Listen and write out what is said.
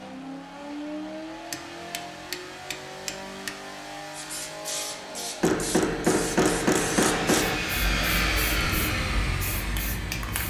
(no speech)